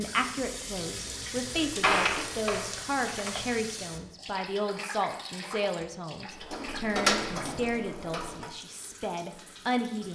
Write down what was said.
after it closed, with faces like those carved on cherry stones by the old salt in sailors' homes, turned and stared at Dulcie as she sped, unheeding,